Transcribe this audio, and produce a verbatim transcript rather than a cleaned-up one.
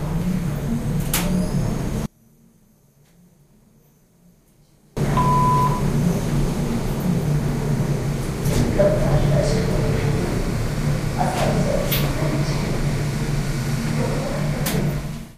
(no speech)